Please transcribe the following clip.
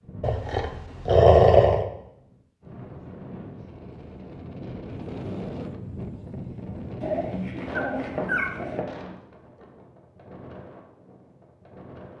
(no speech)